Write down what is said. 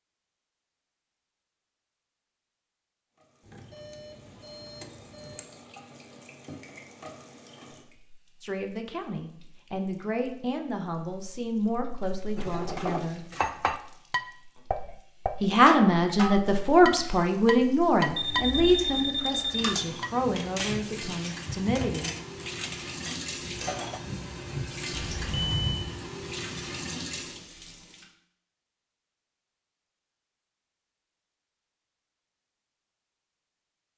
Of the county, and the great and the humble seemed more closely drawn together. He had imagined that the Forbes party would ignore it and leave him the prestige of crowing over his opponent's timidity.